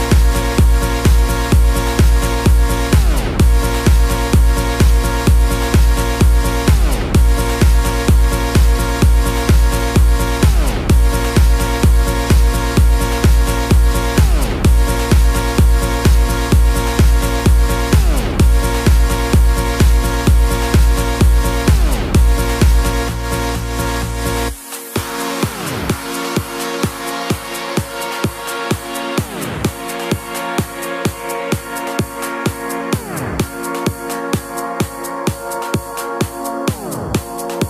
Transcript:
(no speech)